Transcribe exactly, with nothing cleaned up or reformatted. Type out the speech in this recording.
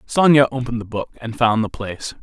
Sonia opened the book and found the place.